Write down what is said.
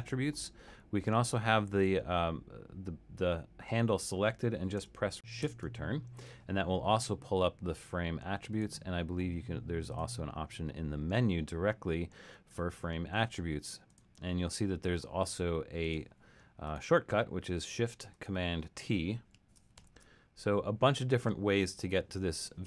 attributes. We can also have the handle selected and just press Shift Return, and that will also pull up the frame attributes. And I believe you can. There's also an option in the menu directly for frame attributes, and you'll see that there's also a shortcut, which is Shift Command T. So a bunch of different ways to get to this